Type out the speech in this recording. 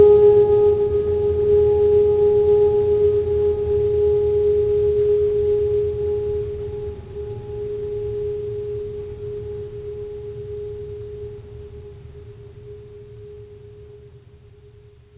(no speech)